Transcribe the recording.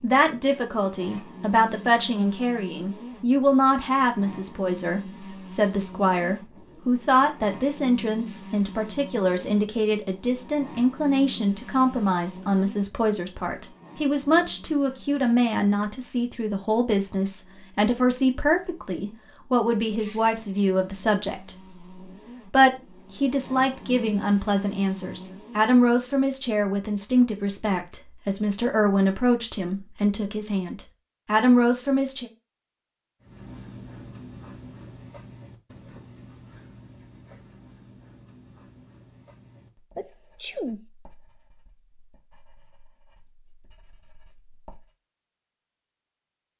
That difficulty about the fetching and carrying you will not have, Mrs. Poyser," said the squire, who thought that this entrance into particulars indicated a distant inclination to compromise on Mrs. Poyser's part. He was much too acute a man not to see through the whole business, and to foresee perfectly what would be his wife's view of the subject. But he disliked giving unpleasant answers. Adam rose from his chair with instinctive respect as Mr. Irwine approached him and took his hand.